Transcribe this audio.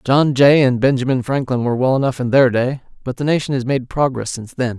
John Jay and Benjamin Franklin were well enough in their day, but the nation has made progress since then.